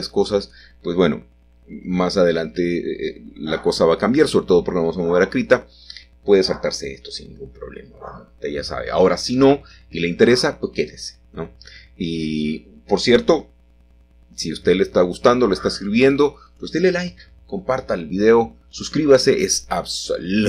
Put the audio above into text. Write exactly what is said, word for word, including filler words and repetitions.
cosas, pues bueno, más adelante eh, la cosa va a cambiar, sobre todo porque vamos a mover a Krita. Puede saltarse esto sin ningún problema, ¿no? Usted ya sabe. Ahora, si no, y le interesa, pues quédese, ¿no? Y, por cierto, si a usted le está gustando, le está sirviendo, pues dele like, comparta el video, suscríbase, es absolutamente